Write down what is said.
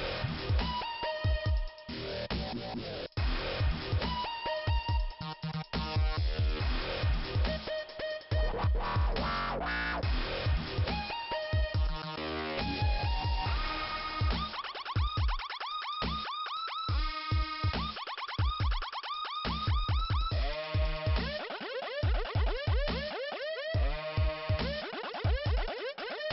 (no speech)